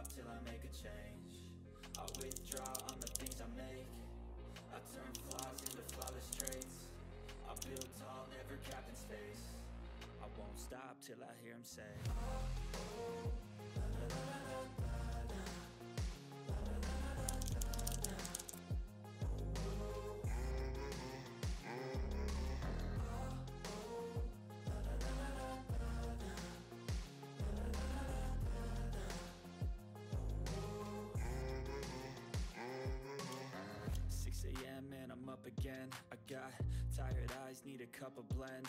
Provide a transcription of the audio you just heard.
till I make a change. I withdraw on the things I make. I turn flaws into flawless traits. I build tall, never capped in space. I won't stop till I hear him say, oh, oh, la la la la la la, la la la la la la, oh, oh, oh, la la la la la la, la la la la la, oh, 6 a.m. and I'm up again. I got tired eyes, need a cup of blend.